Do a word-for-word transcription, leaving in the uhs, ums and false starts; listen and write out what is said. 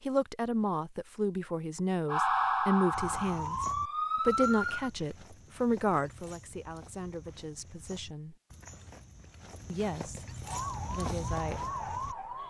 He looked at a moth that flew before his nose and moved his hands, but did not catch it from regard for Alexei Alexandrovich's position. Yes, that is, I...